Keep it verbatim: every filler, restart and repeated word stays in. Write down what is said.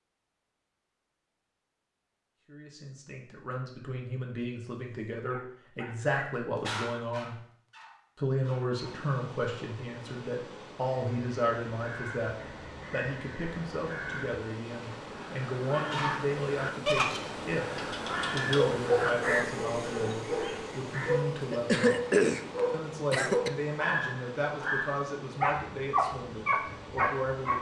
Curious instinct that runs between human beings living together, exactly what was going on. To Leonora's eternal question, he answered that all he desired in life was that, that he could pick himself together again and go on with his daily occupation if the girl in the White House of Oswald would continue to love him. And it's like, and they imagined that that was because it was market day at Swindon, or wherever